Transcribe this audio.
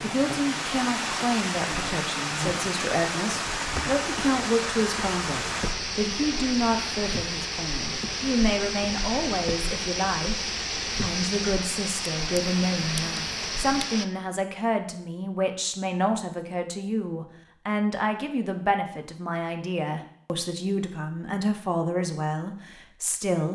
The guilty cannot claim that protection, said Sister Agnes. Let the Count look to his conduct. If he do not fulfill his plan, you may remain always, if you like. And the good sister give a name now. Something has occurred to me which may not have occurred to you, and I give you the benefit of my idea. Of course that you'd come, and her father as well. Still,